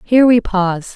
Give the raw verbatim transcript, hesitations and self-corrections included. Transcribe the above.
Here we pause.